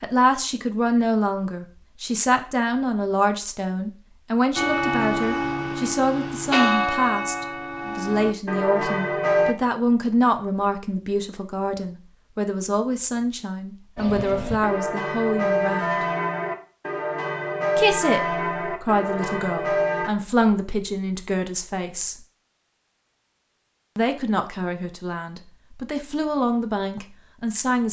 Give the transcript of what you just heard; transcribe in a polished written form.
At last she could run no longer. She sat down on a large stone, and when she looked about her she saw that the summer had passed. It was late in the autumn, but that one could not remark in the beautiful garden, where there was always sunshine, and where there were flowers the whole year round. "Kiss it!" cried the little girl, and flung the pigeon into Gerda's face. They could not carry her to land, but they flew along the bank and sang